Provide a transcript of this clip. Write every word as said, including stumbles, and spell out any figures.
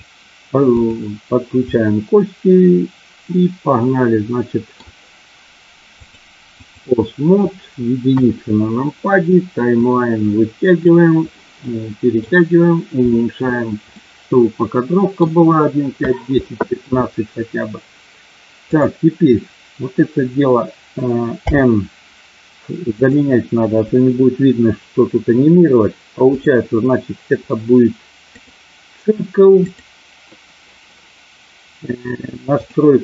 Подключаем кости и погнали. Значит, постмод, единица на нампаде, таймлайн вытягиваем, перетягиваем, уменьшаем, чтобы покадровка была один, пять, десять, пятнадцать хотя бы. Так, теперь вот это дело э, N заменять надо, а то не будет видно, что тут анимировать. Получается, значит, это будет цикл. Настройка